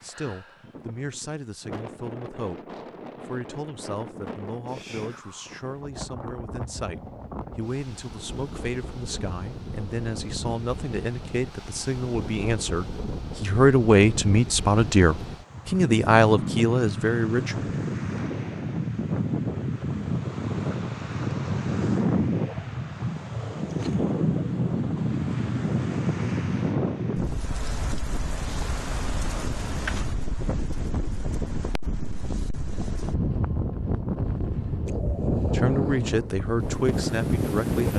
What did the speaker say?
Still, the mere sight of the signal filled him with hope, for he told himself that the Mohawk village was surely somewhere within sight. He waited until the smoke faded from the sky, and then as he saw nothing to indicate that the signal would be answered, he hurried away to meet Spotted Deer. King of the Isle of Kila is very rich. Trying to reach it, they heard twigs snapping directly ahead.